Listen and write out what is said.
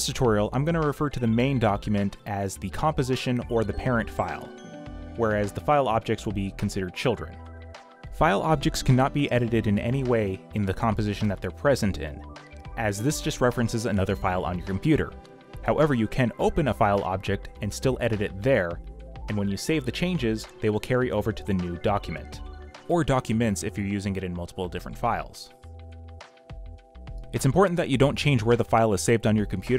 tutorial, I'm going to refer to the main document as the composition or the parent file, whereas the file objects will be considered children. File objects cannot be edited in any way in the composition that they're present in, as this just references another file on your computer. However, you can open a file object and still edit it there, and when you save the changes, they will carry over to the new document, or documents if you're using it in multiple different files. It's important that you don't change where the file is saved on your computer